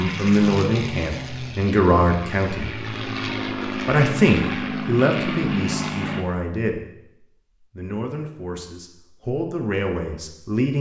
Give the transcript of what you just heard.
from the northern camp in Garrard County. But I think he left to the east before I did. The northern forces hold the railways leading